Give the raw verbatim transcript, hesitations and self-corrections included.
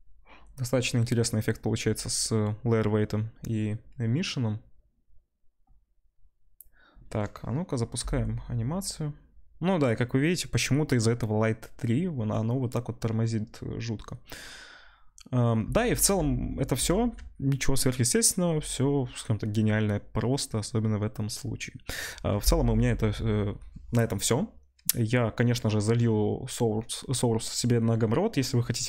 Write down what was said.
Достаточно интересный эффект получается с layer weight и emission. Так, а ну-ка запускаем анимацию. Ну да, и как вы видите, почему-то из-за этого Light три оно вот так вот тормозит жутко. Да, и в целом это все, ничего сверхъестественного, все, скажем так, гениально просто, особенно в этом случае. В целом у меня это на этом все. Я, конечно же, залью source, source себе на Gumroad. Если вы хотите